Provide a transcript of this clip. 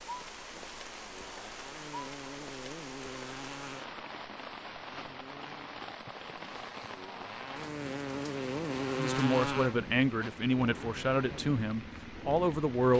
Mr. Morris would have been angered if anyone had foreshadowed it to him. All over the world